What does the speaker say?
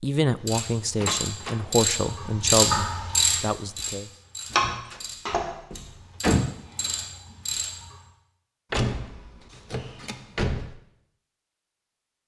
Even at Walking Station and Horshall and Cheltenham, that was the case.